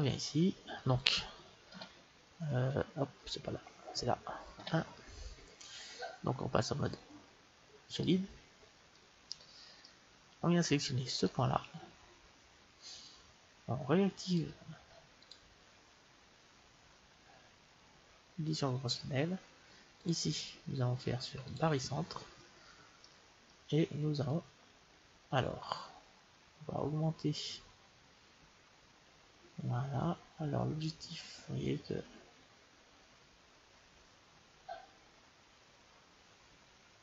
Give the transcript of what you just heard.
vient ici, donc hop, c'est pas là, c'est là. Hein. Donc on passe en mode solide. On vient sélectionner ce point là. On réactive l'édition proportionnelle. Ici, nous allons faire sur barycentre. Et nous allons, alors, on va augmenter. Voilà. Alors l'objectif, vous voyez que